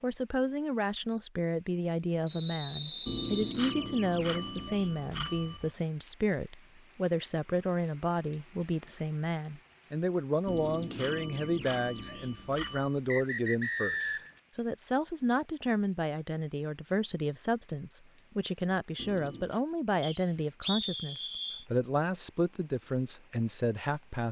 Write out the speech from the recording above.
For supposing a rational spirit be the idea of a man, it is easy to know what is the same man, viz. The same spirit, whether separate or in a body, will be the same man. And they would run along carrying heavy bags and fight round the door to get in first. So that self is not determined by identity or diversity of substance, which it cannot be sure of, but only by identity of consciousness. But at last split the difference and said half-path